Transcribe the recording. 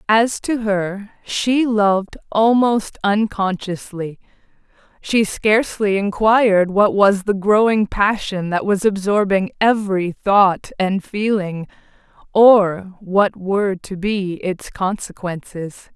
As to her, she loved almost unconsciously. She scarcely inquired what was the growing passion that was absorbing every thought and feeling, or what were to be its consequences.